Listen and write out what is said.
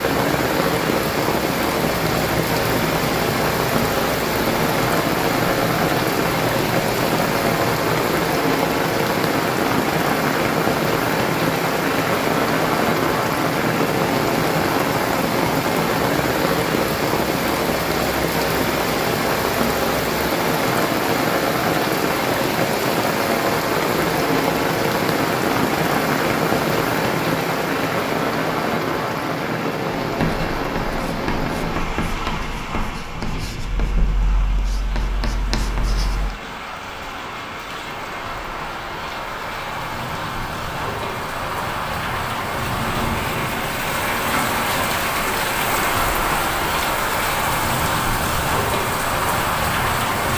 (no speech)